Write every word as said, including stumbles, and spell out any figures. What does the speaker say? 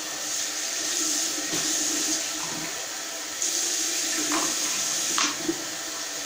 (no speech)